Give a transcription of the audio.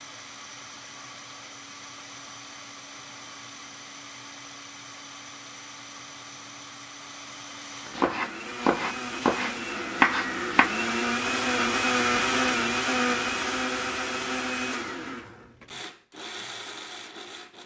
(no speech)